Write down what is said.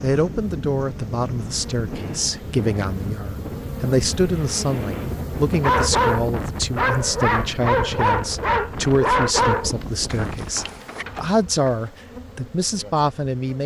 They had opened the door at the bottom of the staircase, giving on the yard, and they stood in the sunlight, looking at the scrawl of the two unsteady childish hands 2 or 3 steps up the staircase. Odds are that Mrs. Boffin and me